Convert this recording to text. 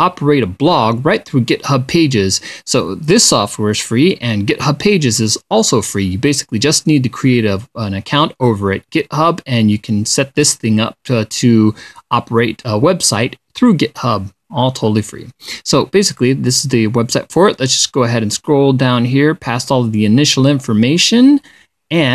operate a blog right through GitHub Pages. So this software is free, and GitHub Pages is also free. You basically just need to create an account over at GitHub, and you can set this thing up to operate a website through GitHub. All totally free. So basically, this is the website for it. Let's just go ahead and scroll down here past all of the initial information. And